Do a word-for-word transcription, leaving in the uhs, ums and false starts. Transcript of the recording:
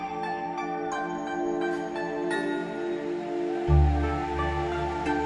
(no speech)